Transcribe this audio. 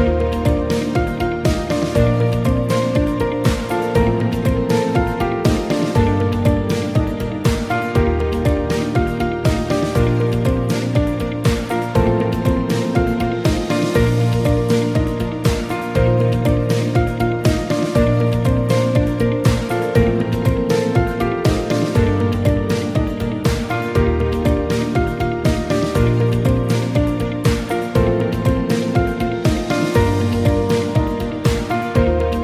(no speech)